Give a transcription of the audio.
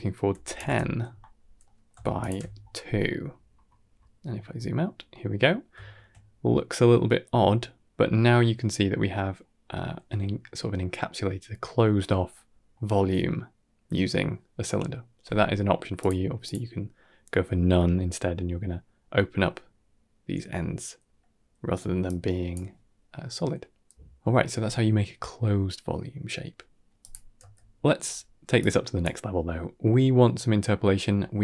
looking for 10 by 2. And if I zoom out, here we go. Looks a little bit odd, but now you can see that we have sort of an encapsulated, closed off volume using a cylinder. So that is an option for you. Obviously you can go for none instead, and you're going to open up these ends rather than them being solid. All right, so that's how you make a closed volume shape. Let's take this up to the next level though. We want some interpolation.